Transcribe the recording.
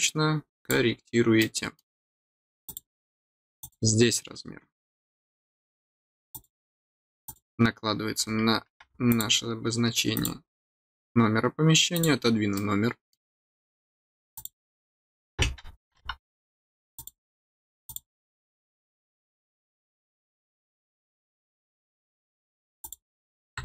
корректируете здесь размер. Накладывается на наше обозначение номера помещения. Отодвину номер.